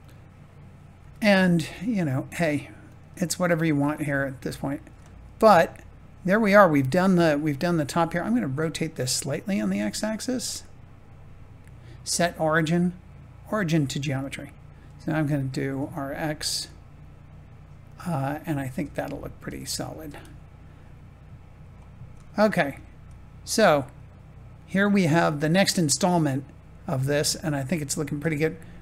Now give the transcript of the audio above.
And, you know, hey, it's whatever you want here at this point. But there we are. We've done the top here. I'm going to rotate this slightly on the x-axis. Set origin to geometry. So I'm going to do our x, and I think that'll look pretty solid. Okay, so here we have the next installment of this, and I think it's looking pretty good.